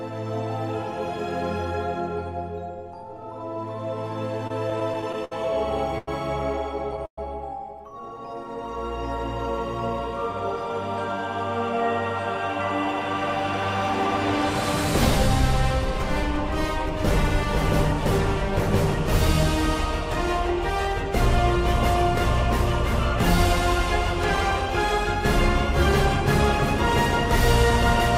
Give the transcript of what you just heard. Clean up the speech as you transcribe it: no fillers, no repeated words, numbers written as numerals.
(no speech)